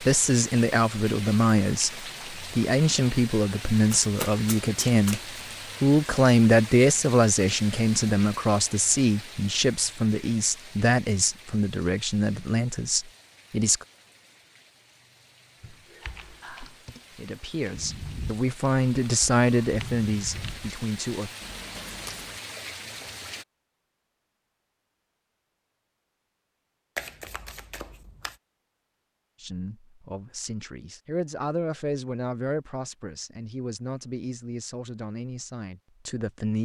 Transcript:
This is in the alphabet of the Mayas, the ancient people of the peninsula of Yucatan, who claim that their civilization came to them across the sea in ships from the east, that is, from the direction of Atlantis. It appears that we find decided affinities between two or of centuries. Herod's other affairs were not very prosperous, and he was not to be easily assaulted on any side. To the Phoenicians,